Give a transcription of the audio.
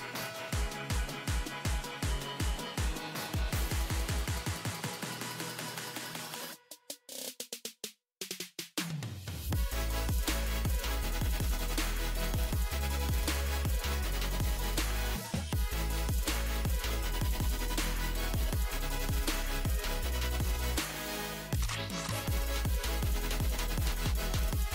(no speech)